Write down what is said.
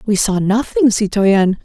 We saw nothing, citoyen.